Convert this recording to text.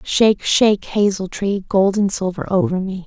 Shake, shake, hazel tree, gold and silver over me.